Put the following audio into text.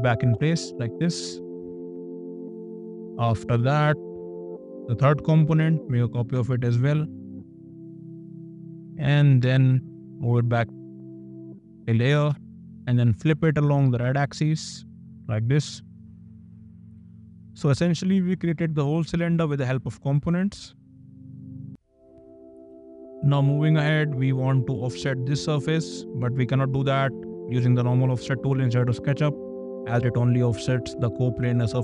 back in place like this. After that, the third component, make a copy of it as well. And then move it back a layer and then flip it along the red axis like this. So essentially we created the whole cylinder with the help of components. Now moving ahead, we want to offset this surface, but we cannot do that using the normal offset tool inside of SketchUp, as it only offsets the coplanar surface.